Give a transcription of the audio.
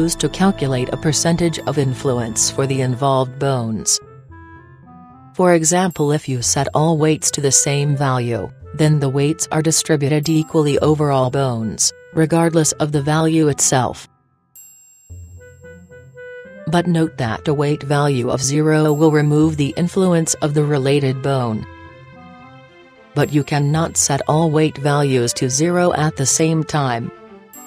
used to calculate a percentage of influence for the involved bones. For example, if you set all weights to the same value, then the weights are distributed equally over all bones, regardless of the value itself. But note that a weight value of 0 will remove the influence of the related bone. But you cannot set all weight values to 0 at the same time.